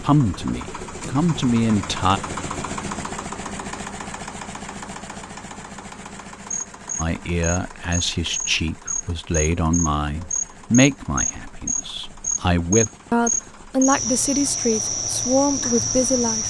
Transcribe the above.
Come to me in time. My ear as his cheek was laid on mine, make my happiness. I wept. Unlike the city streets, swarmed with busy life.